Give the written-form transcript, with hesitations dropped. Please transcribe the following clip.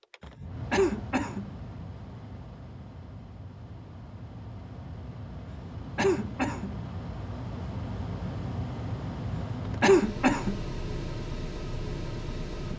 (no speech)